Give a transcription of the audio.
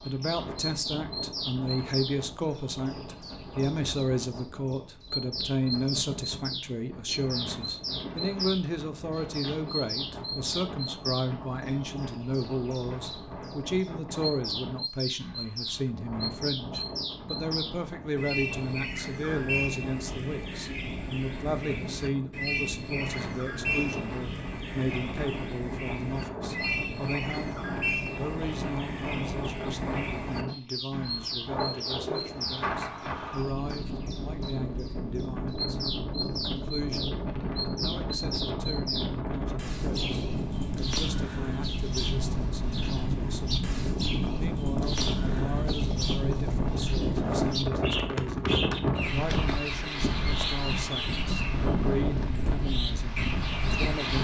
But about the Test Act and the Habeas Corpus Act, the emissaries of the court could obtain no satisfactory assurances. In England his authority, though great, was circumscribed by ancient and noble laws, which even the Tories would not patiently have seen him infringe. But they were perfectly ready to enact severe laws against the Whigs, and would gladly have seen all the supporters of the Exclusion Bill made incapable of holding office, for they had no reasoning on points as Christian divines regarded as heterodox, arrived, like the Anglican divines, at the conclusion that no excess of tyranny on the part of the priests could justify active resistance on the part of the subject. Meanwhile, varios of a very different sort sounded his praises. Rival nations and hostile sects agreed in canonising him as one of the